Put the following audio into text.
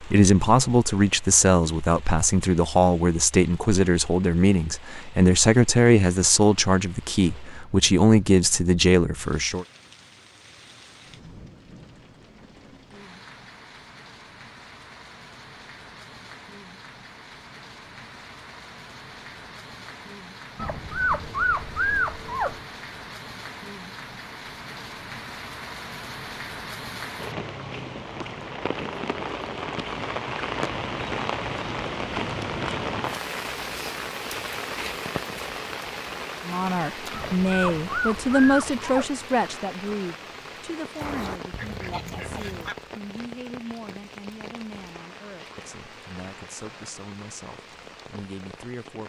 It is impossible to reach the cells without passing through the hall where the state inquisitors hold their meetings, and their secretary has the sole charge of the key, which he only gives to the jailer for a short time. Monarch, nay, but to the most atrocious wretch that breathed, to the foreigner with whom he hated more than any other man on earth. Excellent, and I could soak the stone myself, and he gave me 3 or 4